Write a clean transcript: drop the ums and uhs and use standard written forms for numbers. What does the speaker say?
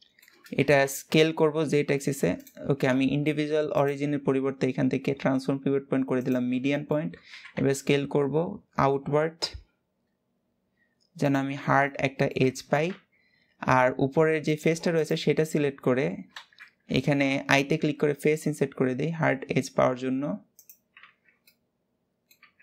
এটা স্কেল করব জেড অ্যাক্সিসে। ওকে, আমি ইন্ডিভিজুয়াল অরিজিনের পরিবর্তে এখান থেকে ট্রান্সফর্ম পিভট পয়েন্ট করে দিলাম মিডিয়ান পয়েন্ট। এবার স্কেল করব আউটওয়ার্ড যেন আমি হার্ড একটা এজ পাই। আর উপরের যে ফেসটা রয়েছে সেটা সিলেক্ট করে এখানে আইতে ক্লিক করে ফেস ইনসেট করে দিই হার্ড এজ পাওয়ার জন্য।